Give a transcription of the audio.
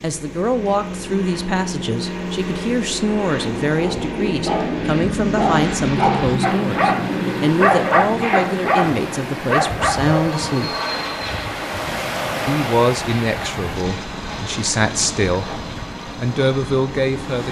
As the girl walked through these passages, she could hear snores of various degrees coming from behind some of the closed doors, and knew that all the regular inmates of the place were sound asleep. He was inexorable, and she sat still, and d'Urberville gave her the